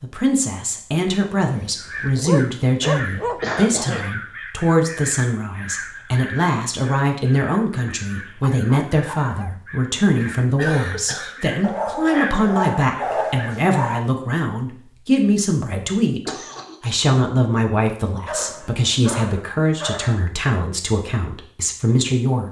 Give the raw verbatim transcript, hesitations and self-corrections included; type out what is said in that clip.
The princess and her brothers resumed their journey, this time towards the sunrise, and at last arrived in their own country, where they met their father, returning from the wars. Then climb upon my back, and whenever I look round, give me some bread to eat. I shall not love my wife the less, because she has had the courage to turn her talents to account. It's from Mister York.